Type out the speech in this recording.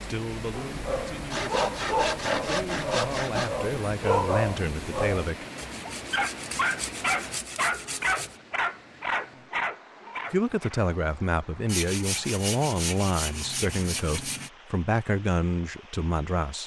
Still balloon continues all after like a lantern at the tail of it. If you look at the telegraph map of India, you'll see a long line skirting the coast from Bakirganj to Madras.